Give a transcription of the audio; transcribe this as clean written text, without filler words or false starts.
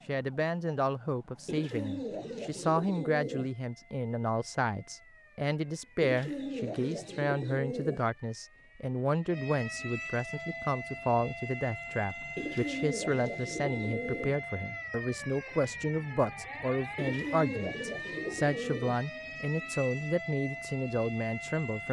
She had abandoned all hope of saving him. She saw him gradually hemmed in on all sides, and in despair she gazed around her into the darkness and wondered whence he would presently come to fall into the death trap which his relentless enemy had prepared for him. "There is no question of but or of any argument," said Chauvelin in a tone that made the timid old man tremble from